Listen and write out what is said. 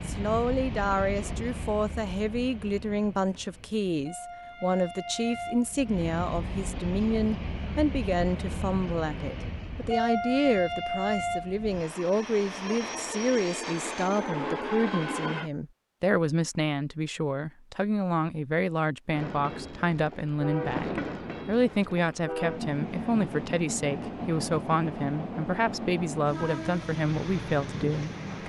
Slowly Darius drew forth a heavy, glittering bunch of keys, one of the chief insignia of his dominion, and began to fumble at it. But the idea of the price of living as the Orgreaves lived seriously startled the prudence in him. There was Miss Nan, to be sure, tugging along a very large bandbox tied up in linen bag. I really think we ought to have kept him, if only for Teddy's sake. He was so fond of him, and perhaps baby's love would have done for him what we failed to do.